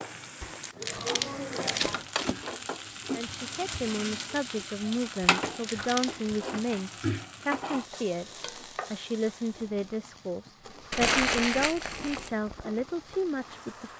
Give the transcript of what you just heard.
And to catch him on the subject of Muslims till the dancing recommenced, Catherine feared, as she listened to their discourse, that he indulged himself a little too much with the